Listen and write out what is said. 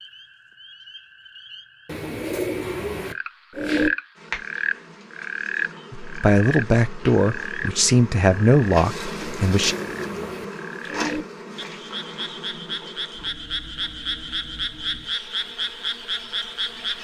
by a little back door which seemed to have no lock and which